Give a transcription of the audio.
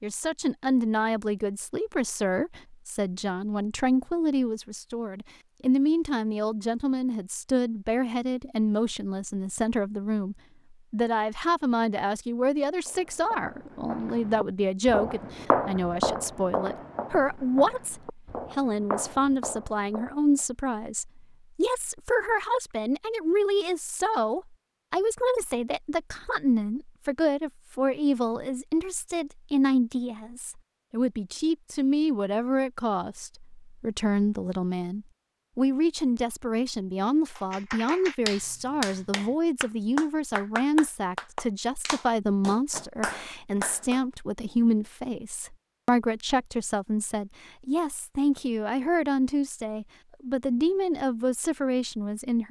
"You're such an undeniably good sleeper, sir," said John, when tranquillity was restored. In the meantime the old gentleman had stood bareheaded and motionless in the center of the room. "That I've half a mind to ask you where the other 6 are. Only that would be a joke, and I know I should spoil it." "Her what?" Helen was fond of supplying her own surprise. "Yes, for her husband, and it really is so. I was going to say that the continent, for good or for evil, is interested in ideas." "It would be cheap to me, whatever it cost," returned the little man. "We reach in desperation beyond the fog, beyond the very stars. The voids of the universe are ransacked to justify the monster and stamped with a human face." Margaret checked herself and said, "Yes, thank you. I heard on Tuesday." But the demon of vociferation was in her